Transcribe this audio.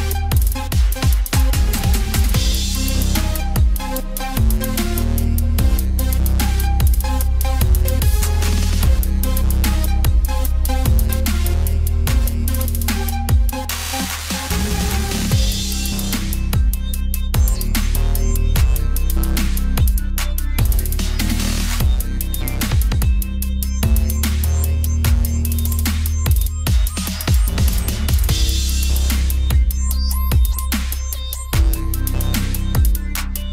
(no speech)